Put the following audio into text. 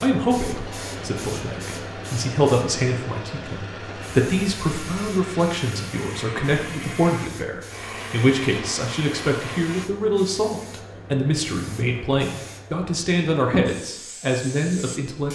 "I am hoping," said Bushneck, as he held up his hand for my teacup, "that these profound reflections of yours are connected with the Hornby affair, in which case I should expect to hear that the riddle is solved, and the mystery made plain, not to stand on our heads as men of intellect